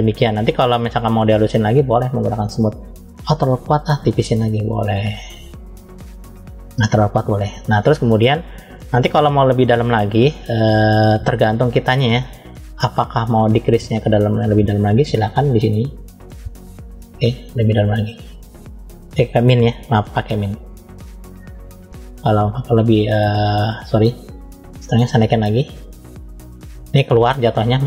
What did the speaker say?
Demikian, nanti kalau misalkan mau dihalusin lagi boleh menggunakan smooth. Oh terlalu kuat, tipisin lagi boleh. Nah terlalu kuat boleh. Nah terus kemudian nanti kalau mau lebih dalam lagi, tergantung kitanya ya. Apakah mau decrease-nya ke dalam lebih dalam lagi, silahkan di sini. Oke, lebih dalam lagi. Pakai min ya, maaf pakai min. Kalau lebih, setengahnya saya naikkan lagi. Ini keluar jatuhnya.